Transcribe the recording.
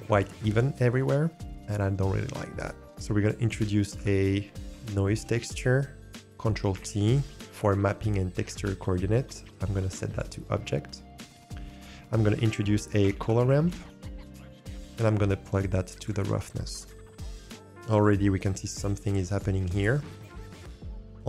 quite even everywhere, and I don't really like that. So we're going to introduce a noise texture, Ctrl-T for mapping and texture coordinate. I'm going to set that to object. I'm going to introduce a color ramp, and I'm going to plug that to the roughness. Already we can see something is happening here.